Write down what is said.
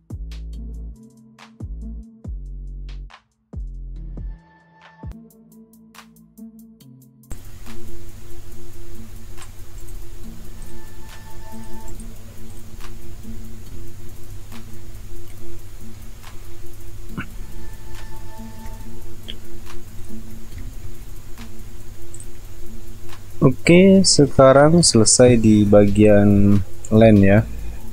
Oke, sekarang selesai di bagian LAN ya.